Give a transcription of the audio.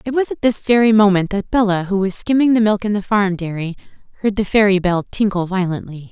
It was at this very moment that Bella, who was skimming the milk in the farm dairy, heard the fairy bell tinkle violently.